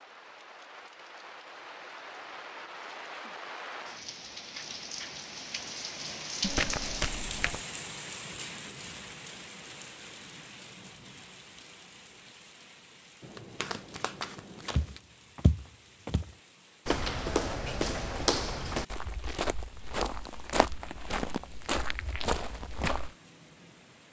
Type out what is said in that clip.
(no speech)